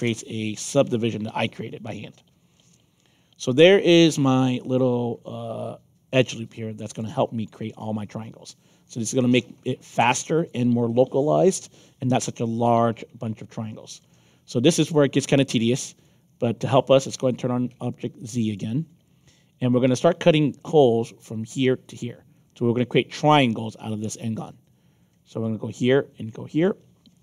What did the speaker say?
creates a subdivision that I created by hand. So there is my little edge loop here that's going to help me create all my triangles. So this is going to make it faster and more localized and not such a large bunch of triangles. So this is where it gets kind of tedious, but to help us, let's go ahead and turn on Object Z again. And we're going to start cutting holes from here to here. So we're going to create triangles out of this n-gon. So we're going to go here and go here.